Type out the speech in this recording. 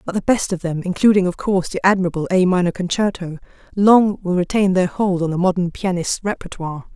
but the best of them, including of course the admirable A minor concerto, long will retain their hold on the modern pianist's repertoire.